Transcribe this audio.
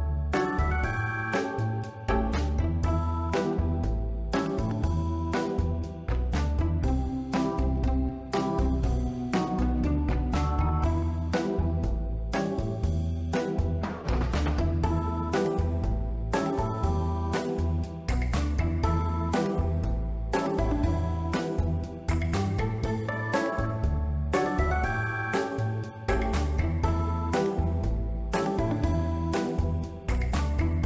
(no speech)